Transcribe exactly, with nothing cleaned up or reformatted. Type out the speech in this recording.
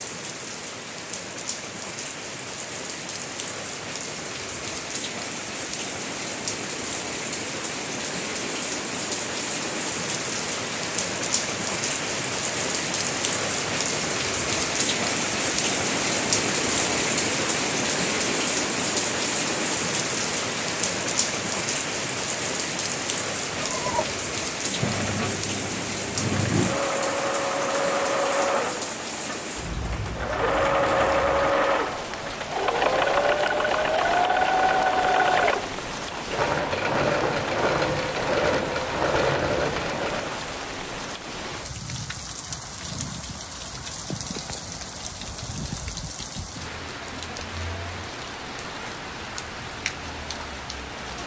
(no speech)